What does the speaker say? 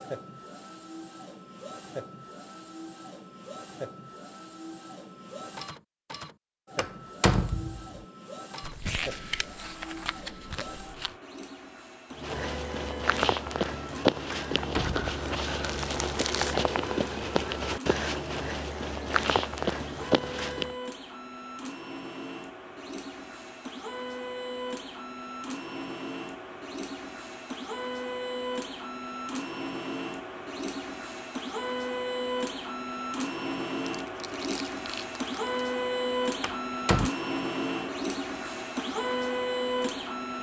(no speech)